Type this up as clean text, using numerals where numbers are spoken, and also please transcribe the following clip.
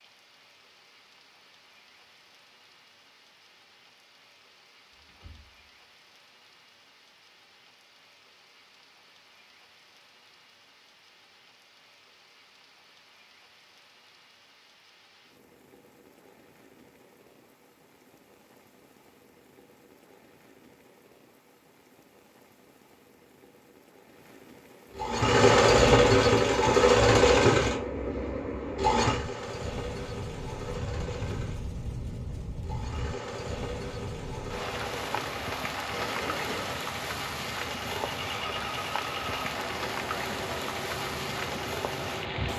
(no speech)